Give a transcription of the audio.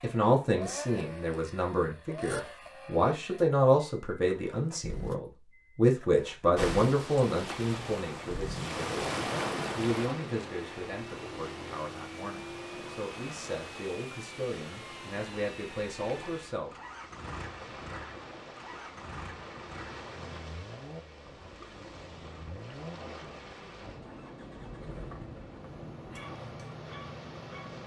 If in all things seen there was number and figure, why should they not also pervade the unseen world, with which, by their wonderful and unchangeable nature, they seem to live? We were the only visitors who had entered the Working Tower that morning, so at least said the old custodian, and as we had the place all to herself,